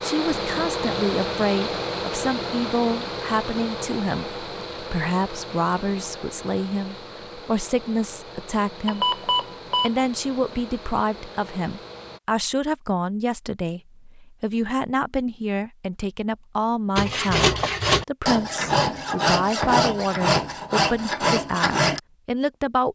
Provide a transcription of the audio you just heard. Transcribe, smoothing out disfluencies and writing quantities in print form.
She was constantly afraid of some evil happening to him. Perhaps robbers would slay him, or sickness attack him, and then she would be deprived of him. I should have gone yesterday, if you had not been here and taken up all my time." The prince, who dived by the water, opened his eyes, and looked about